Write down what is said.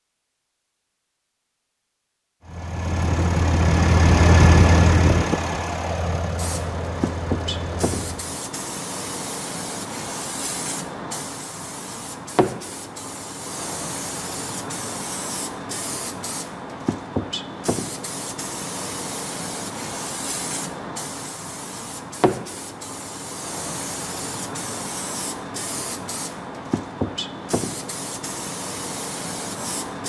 (no speech)